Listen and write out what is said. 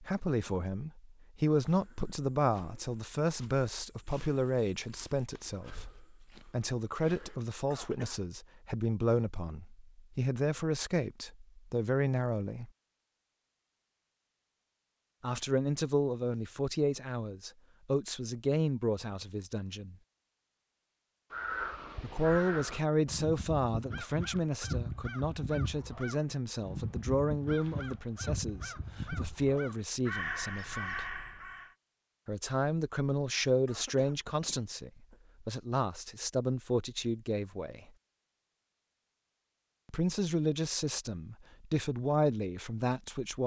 Happily for him, he was not put to the bar till the first burst of popular rage had spent itself, and till the credit of the false witnesses had been blown upon. He had therefore escaped, though very narrowly. After an interval of only 48 hours, Oates was again brought out of his dungeon. The quarrel was carried so far that the French minister could not venture to present himself at the drawing-room of the princesses for fear of receiving some affront. For a time the criminal showed a strange constancy, but at last his stubborn fortitude gave way. The prince's religious system differed widely from that which was